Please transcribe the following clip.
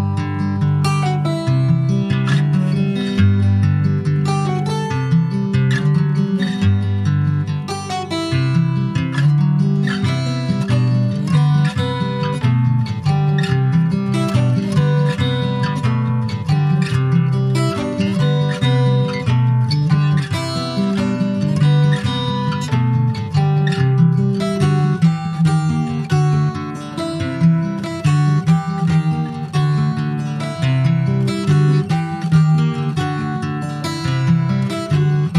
(no speech)